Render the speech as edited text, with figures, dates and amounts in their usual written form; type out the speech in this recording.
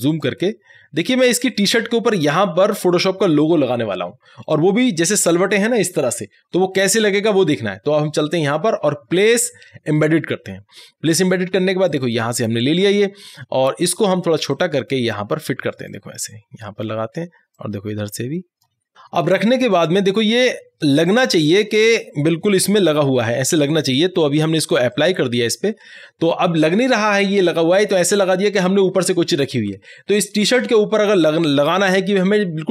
Zoom करके देखिए, मैं इसकी टी शर्ट के ऊपर यहां पर फोटोशॉप का लोगो लगाने वाला हूं, और वो भी जैसे सलवटें हैं ना इस तरह से, तो वो कैसे लगेगा वो देखना है। तो अब हम चलते हैं यहां पर और प्लेस एम्बेडेड करते हैं। प्लेस एम्बेडेड करने के बाद देखो यहां से हमने ले लिया ये, और इसको हम थोड़ा छोटा करके यहां पर फिट करते हैं। देखो ऐसे यहां पर लगाते हैं, और देखो इधर से भी। अब रखने के बाद में देखो ये लगना चाहिए कि बिल्कुल इसमें लगा हुआ है, ऐसे लगना चाहिए। तो अभी हमने इसको अप्लाई कर दिया इस पे, तो अब लग नहीं रहा है ये लगा हुआ है, तो ऐसे लगा दिया कि हमने ऊपर से कोई चीज रखी हुई है। तो इस टी शर्ट के ऊपर अगर लगाना है कि हमें बिल्कुल